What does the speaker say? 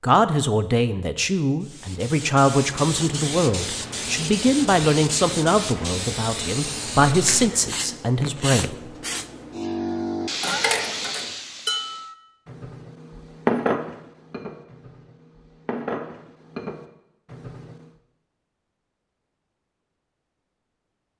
God has ordained that you, and every child which comes into the world, should begin by learning something of the world about him by his senses and his brain.